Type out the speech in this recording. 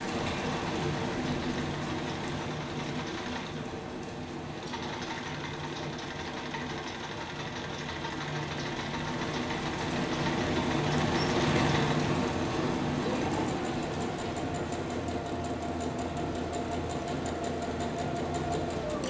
(no speech)